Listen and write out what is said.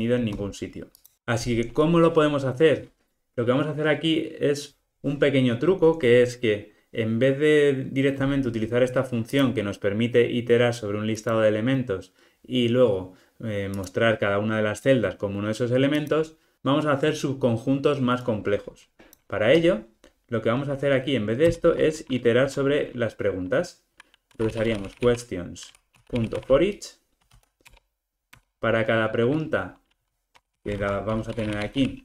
en ningún sitio. Así que, ¿cómo lo podemos hacer? Lo que vamos a hacer aquí es un pequeño truco, que es que en vez de directamente utilizar esta función que nos permite iterar sobre un listado de elementos y luego mostrar cada una de las celdas como uno de esos elementos, vamos a hacer subconjuntos más complejos. Para ello, lo que vamos a hacer aquí en vez de esto es iterar sobre las preguntas. Entonces haríamos questions.forEach. Para cada pregunta que la vamos a tener aquí,